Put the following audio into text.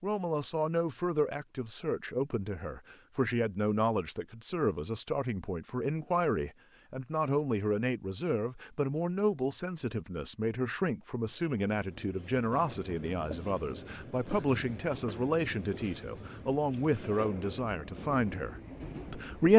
Romola saw no further active search open to her, for she had no knowledge that could serve as a starting point for inquiry, and not only her innate reserve, but a more noble sensitiveness made her shrink from assuming an attitude of generosity in the eyes of others by publishing Tessa's relation to Tito, along with her own desire to find her.